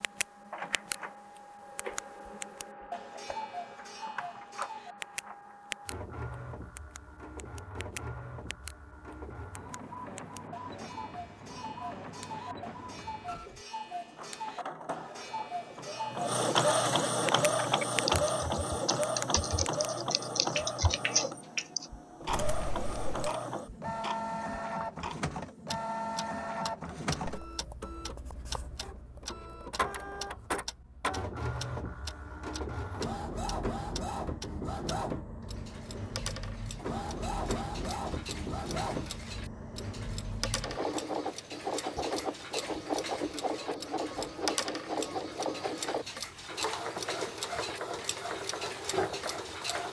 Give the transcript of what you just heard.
(no speech)